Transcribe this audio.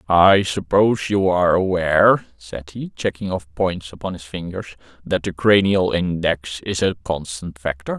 "I suppose you are aware," said he, checking off points upon his fingers, "that the cranial index is a constant factor?"